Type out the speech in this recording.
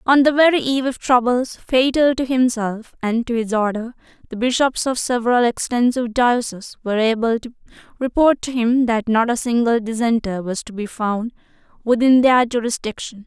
On the very eve of troubles fatal to himself and to his order, the bishops of several extensive dioceses were able to report to him that not a single dissenter was to be found within their jurisdiction.